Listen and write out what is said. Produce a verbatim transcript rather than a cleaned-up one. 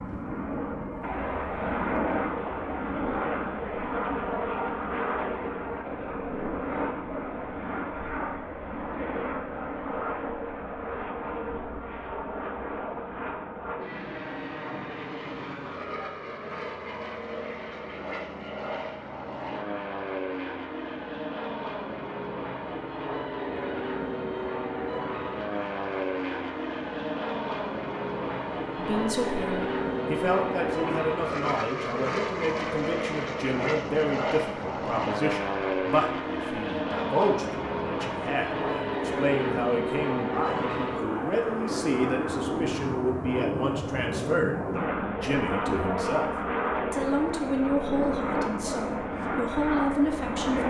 He felt that he had enough knowledge, however, to make the conviction of Jim a very difficult proposition. But if he divulged the knowledge he had and explained how he came by it, he could readily see that suspicion would be at once transferred from Jimmy to himself. I long to win your whole heart and soul, your whole love and affection for